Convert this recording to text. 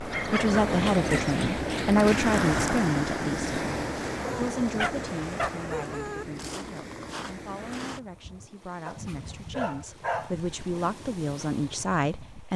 which was at the head of the train, and I would try the experiment at least. Wilson drove the team through riding to the brink of the hill, and following the directions he brought out some extra chains, with which we locked the wheels on each side,